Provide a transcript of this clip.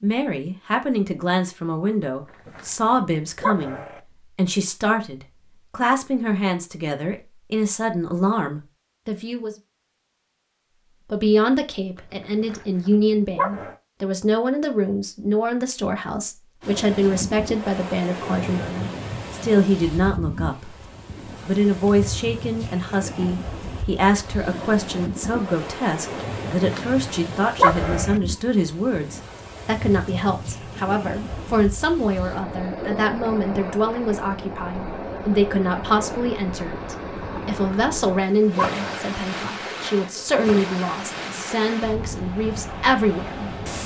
Mary, happening to glance from a window, saw Bibbs coming, and she started, clasping her hands together in a sudden alarm. The view was... But beyond the Cape, it ended in Union Bay. There was no one in the rooms, nor in the storehouse, which had been respected by the band of quadroon. Still he did not look up, but in a voice shaken and husky, he asked her a question so grotesque that at first she thought she had misunderstood his words. That could not be helped, however, for in some way or other, at that moment their dwelling was occupied, and they could not possibly enter it. If a vessel ran in here, said Pencroft, she would certainly be lost, sandbanks and reefs everywhere.